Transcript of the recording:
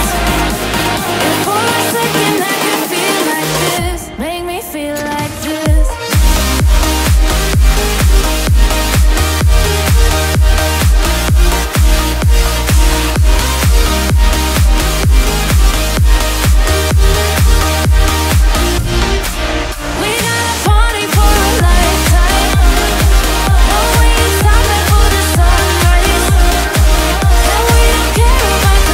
(no speech)